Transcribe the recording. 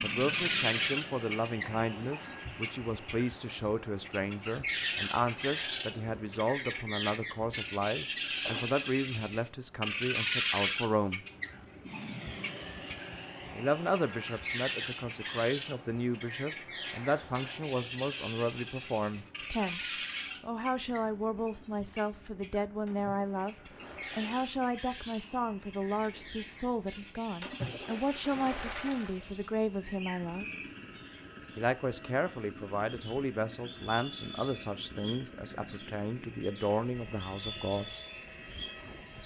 But Wilfrid thanked him for the loving kindness which he was pleased to show to a stranger, and answered that he had resolved upon another course of life, and for that reason had left his country and set out for Rome. 11 other bishops met at the consecration of the new bishop, and that function was most honorably performed. 10. Oh, how shall I warble myself for the dead one there I loved? And how shall I deck my song for the large sweet soul that is gone? And what shall my perfume be for the grave of him I love? He likewise carefully provided holy vessels, lamps, and other such things as appertained to the adorning of the house of God.